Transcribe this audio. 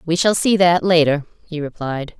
"We shall see that later," he replied.